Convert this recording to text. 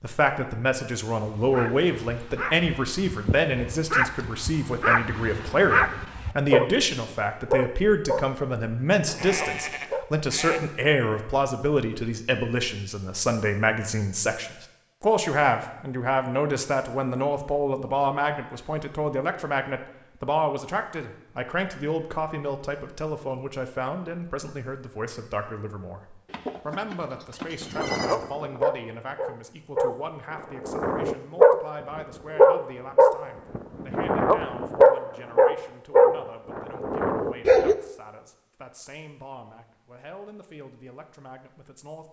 The fact that the messages were on a lower wavelength than any receiver then in existence could receive with any degree of clarity, and the additional fact that they appeared to come from an immense distance, lent a certain air of plausibility to these ebullitions in the Sunday magazine sections. Of course you have, and you have noticed that when the north pole of the bar magnet was pointed toward the electromagnet, the bar was attracted. I cranked the old coffee mill type of telephone which I found, and presently heard the voice of Dr. Livermore. Remember that the space travel of a falling body in a vacuum is equal to 1/2 the acceleration multiplied by the square of the elapsed time. They hand it down from one generation to another, but they don't give it away to outsiders. If that same bar magnet were held in the field of the electromagnet with its north